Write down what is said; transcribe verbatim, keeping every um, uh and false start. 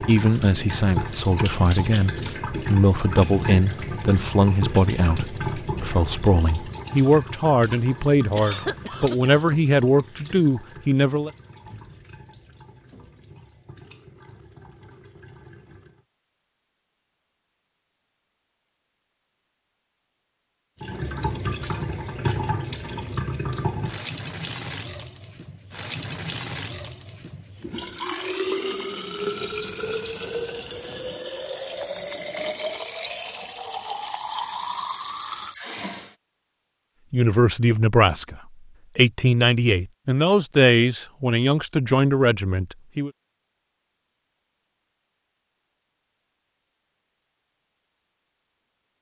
Even as he sank, the soldier fired again, and Milford doubled in, then flung his body out, and fell sprawling. He worked hard and he played hard, but whenever he had work to do, he never let... University of Nebraska, eighteen ninety-eight. In those days, when a youngster joined a regiment, he would...